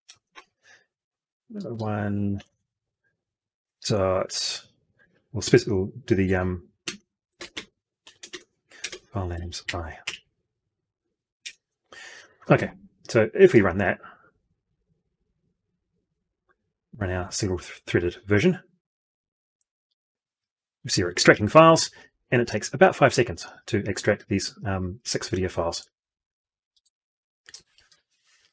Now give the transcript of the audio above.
1 dot, we'll do the file names I. Okay, so if we run that, run our single-threaded version, you see we're extracting files, and it takes about 5 seconds to extract these 6 video files.